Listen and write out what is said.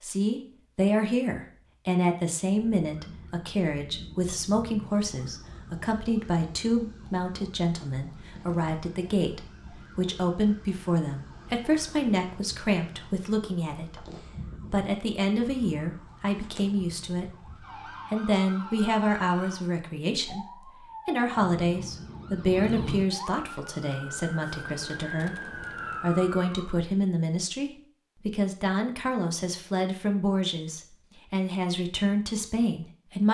See, they are here. And at the same minute, a carriage with smoking horses, accompanied by 2 mounted gentlemen, arrived at the gate, which opened before them. At first my neck was cramped with looking at it, but at the end of a year I became used to it. And then we have our hours of recreation and our holidays. The Baron appears thoughtful today, said Monte Cristo to her. Are they going to put him in the ministry? Because Don Carlos has fled from Bourges and has returned to Spain, and